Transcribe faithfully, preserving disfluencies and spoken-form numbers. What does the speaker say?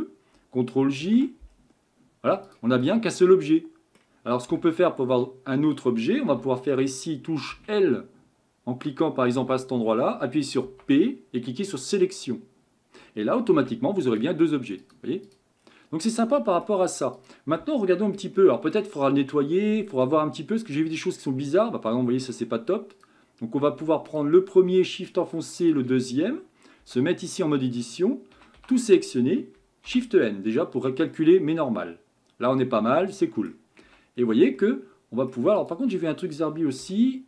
contrôle J. Voilà, on a bien qu'un seul objet. Alors, ce qu'on peut faire pour avoir un autre objet, on va pouvoir faire ici touche L en cliquant par exemple à cet endroit-là, appuyer sur P et cliquer sur sélection. Et là, automatiquement, vous aurez bien deux objets. Vous voyez ? Donc, c'est sympa par rapport à ça. Maintenant, regardons un petit peu. Alors, peut-être qu'il faudra le nettoyer, il faudra voir un petit peu, parce que j'ai vu des choses qui sont bizarres. Bah, par exemple, vous voyez, ça, c'est pas top. Donc, on va pouvoir prendre le premier, Shift enfoncé, le deuxième, se mettre ici en mode édition, tout sélectionner, Shift N, déjà pour recalculer mes normales. Là, on est pas mal, c'est cool. Et vous voyez que on va pouvoir... Alors, par contre, j'ai vu un truc zarbi aussi.